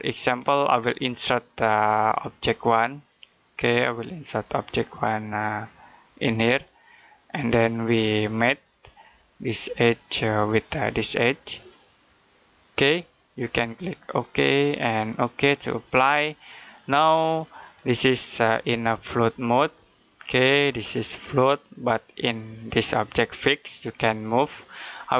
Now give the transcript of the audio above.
example, I will insert object 1. Okay, I will insert object 1 in here, and then we mate this edge with this edge. Okay, you can click OK and OK to apply. Now this is in a float mode. Okay, this is float, but in this object fix you can move.